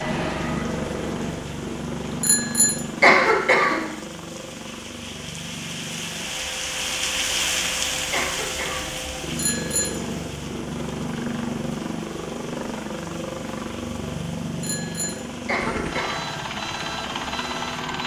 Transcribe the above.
(no speech)